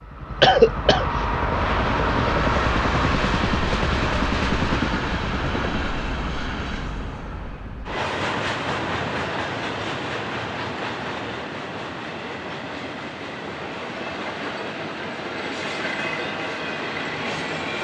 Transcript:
(no speech)